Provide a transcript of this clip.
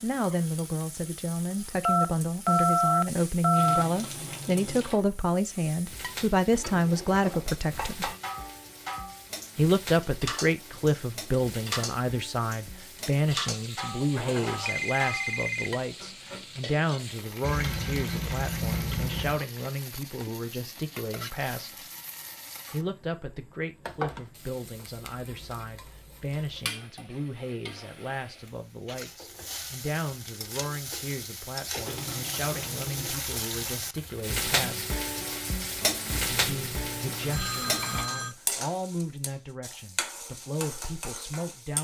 "Now then, little girl," said the gentleman, tucking the bundle under his arm and opening the umbrella. Then he took hold of Polly's hand, who by this time was glad of a protector. He looked up at the great cliff of buildings on either side, vanishing into blue haze at last above the lights, and down to the roaring tiers of platforms and shouting running people who were gesticulating past. He looked up at the great cliff of buildings on either side, vanishing into blue haze at last above the lights, and down to the roaring tiers of platforms and shouting running people who were gesticulating past. The gesture of the arm all moved in that direction. The flow of people smoked down